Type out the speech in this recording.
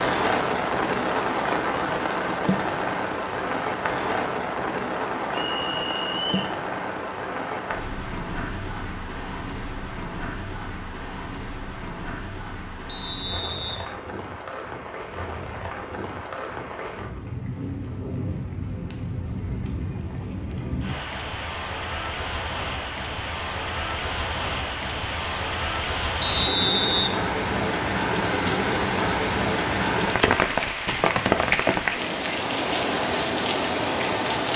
(no speech)